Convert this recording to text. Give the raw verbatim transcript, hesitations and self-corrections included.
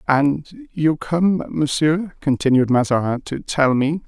And you come, monsieur, continued Mazarin, to tell me